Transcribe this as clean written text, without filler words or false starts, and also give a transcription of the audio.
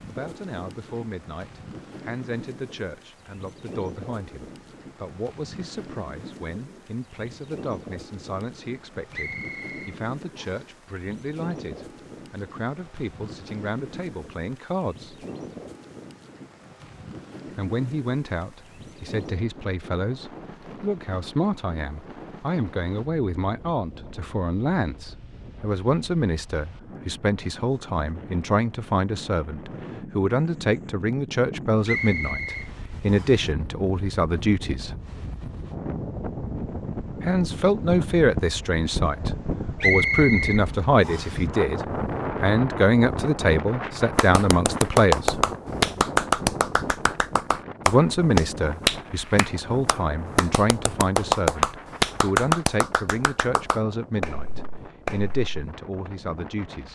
About an hour before midnight, Hans entered the church and locked the door behind him. But what was his surprise when, in place of the darkness and silence he expected, he found the church brilliantly lighted, and a crowd of people sitting round a table playing cards. And when he went out, he said to his playfellows, "Look how smart I am! I am going away with my aunt to foreign lands." There was once a minister who spent his whole time in trying to find a servant who would undertake to ring the church bells at midnight, in addition to all his other duties. Hans felt no fear at this strange sight, or was prudent enough to hide it if he did, and going up to the table, sat down amongst the players. Once a minister who spent his whole time in trying to find a servant who would undertake to ring the church bells at midnight, in addition to all his other duties.